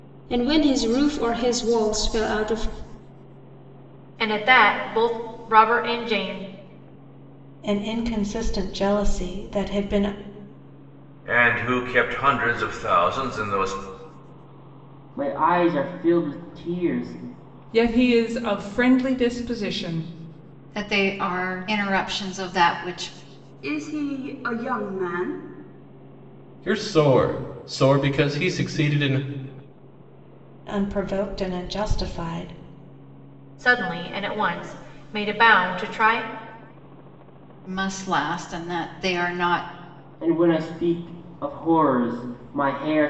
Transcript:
and when his roof or his walls fell out of. And at that, both Robert and Jane, an inconsistent jealousy that had been. And who kept hundreds of thousands in those. My eyes are filled with tears. Yet he is of friendly disposition. That they are interruptions of that which. Is he a young man? You're sore. Sore because he succeeded in. Unprovoked and unjustified. Suddenly and at once made a bound to try. Must last, and that they are not. And when I speak of horrors, my hair